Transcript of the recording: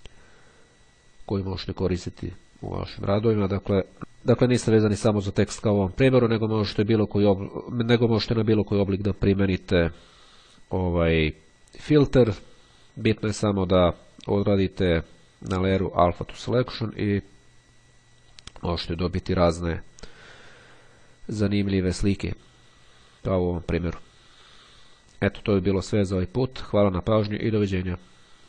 koji možete koristiti u vašim radovima. Dakle, niste vezani samo za tekst kao u ovom primjeru, nego možete na bilo koji oblik da primenite filter. Bitno je samo da odradite na layeru Alpha to Selection i možete dobiti razne zanimljive slike kao u ovom primjeru. Eto, to je bilo sve za ovaj put. Hvala na pažnji i doviđenja.